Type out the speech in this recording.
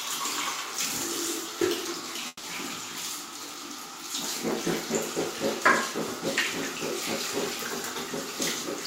(no speech)